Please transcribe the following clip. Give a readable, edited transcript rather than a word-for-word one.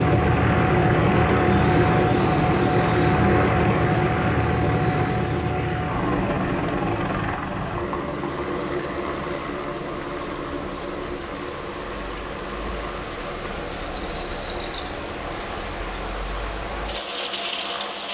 (no speech)